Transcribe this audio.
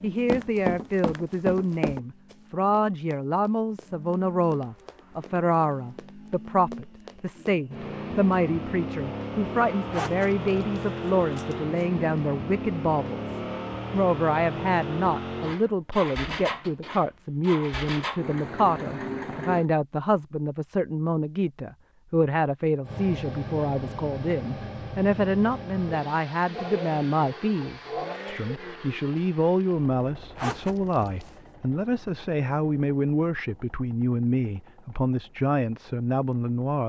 He hears the air filled with his own name, Fra Girolamo Savonarola of Ferrara, the prophet, the saint, the mighty preacher, who frightens the very babies of Florence into laying down their wicked baubles. Moreover, I have had not a little pulling to get through the carts and mules into the Mercato to find out the husband of a certain Monna Ghita, who had had a fatal seizure before I was called in, and if it had not been that I had to demand my fees... Maestro, you shall leave all your malice, and so will I, and let us essay how we may win worship between you and me upon this giant Sir Nabon le Noir